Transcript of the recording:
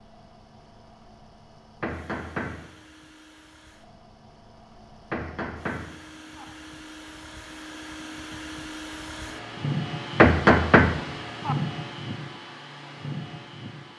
(no speech)